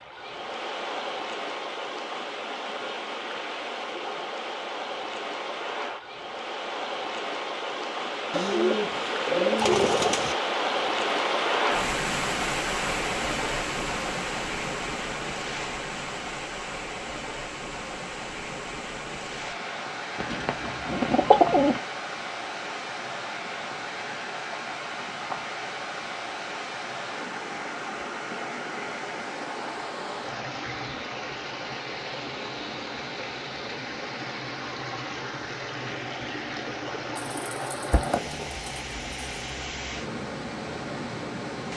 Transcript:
(no speech)